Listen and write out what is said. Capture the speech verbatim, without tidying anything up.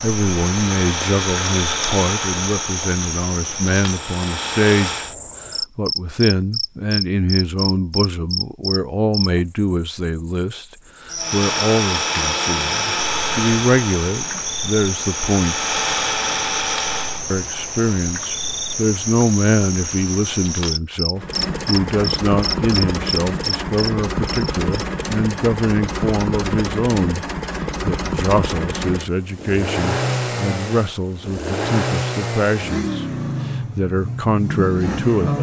Everyone may juggle his part and represent an honest man upon the stage, but within, and in his own bosom, where all may do as they list, where all is concealed, to be regular, there's the point. Our experience, there's no man, if he listen to himself, who does not in himself discover a particular and governing form of his own, that jostles his education, and wrestles with the tempest of passions that are contrary to it.